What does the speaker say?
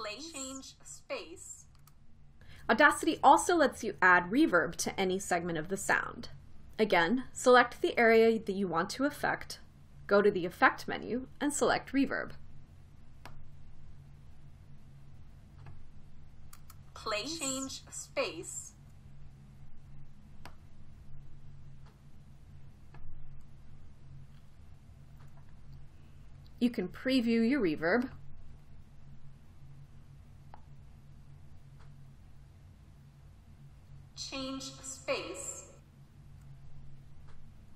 change space. Audacity also lets you add reverb to any segment of the sound. Again, select the area that you want to affect, go to the Effect menu, and select Reverb. Change space. You can preview your reverb. Change space.